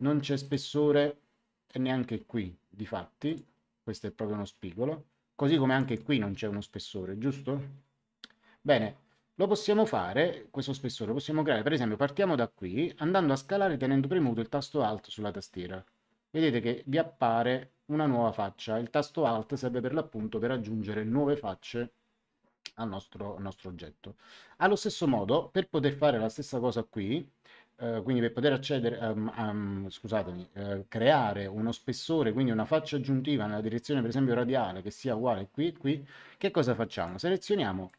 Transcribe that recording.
non c'è spessore e neanche qui, difatti, questo è proprio uno spigolo, così come anche qui non c'è uno spessore, giusto? Bene, lo possiamo fare, questo spessore lo possiamo creare, per esempio partiamo da qui, andando a scalare tenendo premuto il tasto Alt sulla tastiera. Vedete che vi appare una nuova faccia, il tasto Alt serve per l'appunto per aggiungere nuove facce al nostro oggetto. Allo stesso modo, per poter fare la stessa cosa qui, quindi per poter accedere, creare uno spessore, quindi una faccia aggiuntiva nella direzione per esempio radiale che sia uguale qui e qui, che cosa facciamo? Selezioniamo